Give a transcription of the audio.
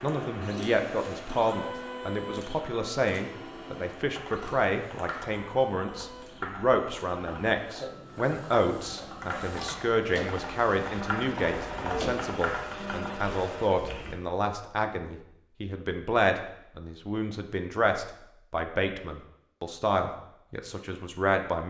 None of them had yet got his pardon, and it was a popular saying that they fished for prey, like tame cormorants, with ropes round their necks. When Oates, after his scourging, was carried into Newgate, insensible, and, as all thought, in the last agony, he had been bled, and his wounds had been dressed, by Bateman, style, yet such as was read by